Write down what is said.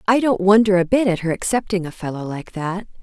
I don't wonder a bit at her accepting a fellow like that.